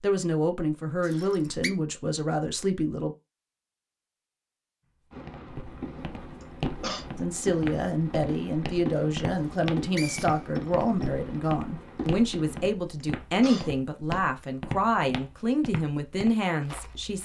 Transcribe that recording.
There was no opening for her in Willington, which was a rather sleepy little... And Celia and Betty and Theodosia and Clementina Stockard were all married and gone. When she was able to do anything but laugh and cry and cling to him with thin hands, she